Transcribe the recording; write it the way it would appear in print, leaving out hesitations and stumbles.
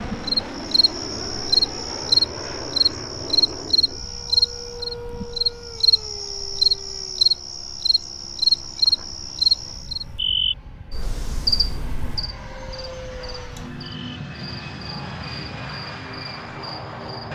(no speech)